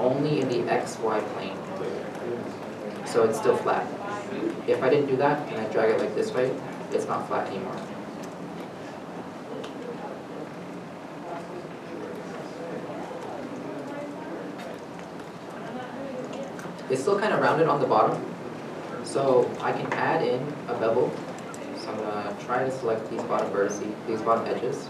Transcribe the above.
only in the XY plane. So it's still flat. If I didn't do that and I drag it like this way, it's not flat anymore. It's still kind of rounded on the bottom, so I can add in a bevel. So I'm going to try to select these bottom vertices, these bottom edges.